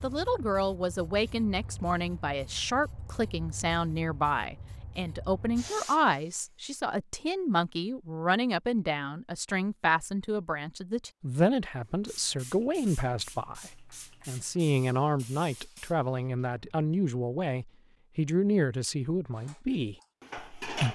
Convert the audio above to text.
The little girl was awakened next morning by a sharp clicking sound nearby, and opening her eyes, she saw a tin monkey running up and down, a string fastened to a branch of the tree. Then it happened Sir Gawain passed by, and seeing an armed knight traveling in that unusual way, he drew near to see who it might be.